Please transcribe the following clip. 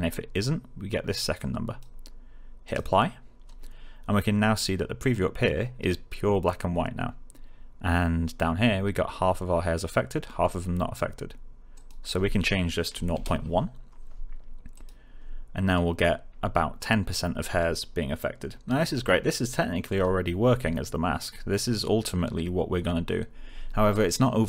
And if it isn't, we get this second number. Hit apply. And we can now see that the preview up here is pure black and white now. And down here, we got half of our hairs affected, half of them not affected. So we can change this to 0.1. And now we'll get about 10% of hairs being affected. Now this is great. This is technically already working as the mask. This is ultimately what we're going to do. However, it's not